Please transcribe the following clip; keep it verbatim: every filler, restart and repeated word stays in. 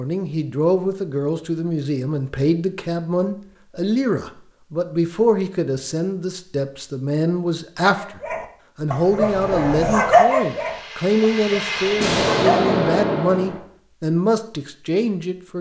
He drove with the girls to the museum and paid the cabman a lira. But before he could ascend the steps, the man was after him and holding out a leaden coin, claiming that his fare had given him back money and must exchange it for